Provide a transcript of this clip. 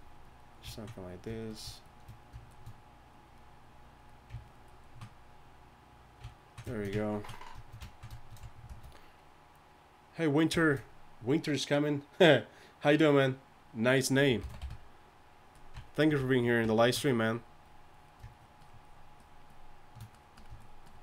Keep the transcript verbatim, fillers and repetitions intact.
Something like this. There we go. Hey, Winter. Winter's coming. How you doing, man? Nice name. Thank you for being here in the live stream, man.